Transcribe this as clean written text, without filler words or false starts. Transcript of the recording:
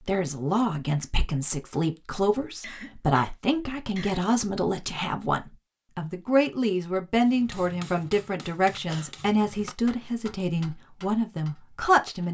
There's a law against picking 6-leaved clovers, but I think I can get Ozma to let you have one." The great leaves were bending toward him from different directions, and as he stood hesitating, one of them clutched him